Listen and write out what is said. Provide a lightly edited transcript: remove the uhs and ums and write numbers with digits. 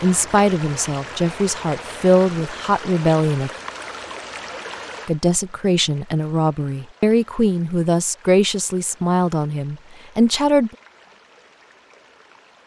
In spite of himself, Jeffrey's heart filled with hot rebellion, a desecration and a robbery. Fairy Queen, who thus graciously smiled on him and chattered